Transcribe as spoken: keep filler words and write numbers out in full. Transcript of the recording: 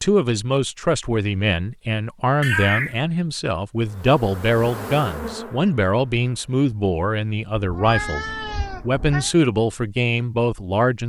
two of his most trustworthy men and armed them and himself with double-barreled guns, one barrel being smooth-bore and the other rifled, weapons suitable for game both large and